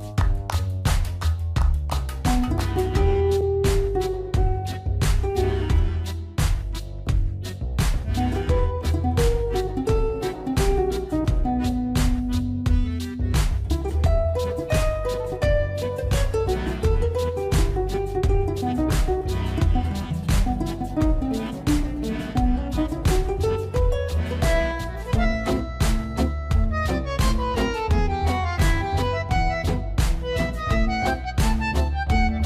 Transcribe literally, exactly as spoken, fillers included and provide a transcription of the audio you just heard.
(no speech)